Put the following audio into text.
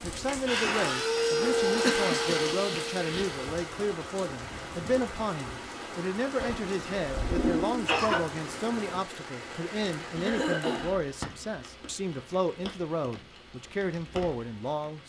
excitement of the race, of reaching this point where the road to Chattanooga lay clear before them, had been upon him. It had never entered his head that their long struggle against so many obstacles could end in anything but glorious success, which seemed to flow into the road, which carried him forward in long,